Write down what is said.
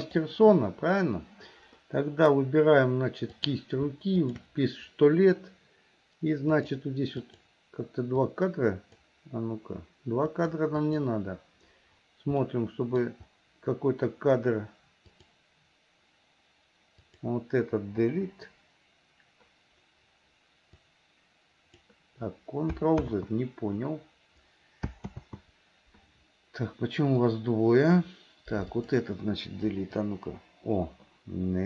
Херсона, правильно? Тогда выбираем, значит, кисть руки, пистолет. И, значит, вот здесь вот как-то 2 кадра. А ну-ка, 2 кадра нам не надо. Смотрим, чтобы какой-то кадр. Вот этот delete. Так, Ctrl-Z, не понял. Так, почему у вас двое? Так, вот этот, значит, delete. А ну-ка. О,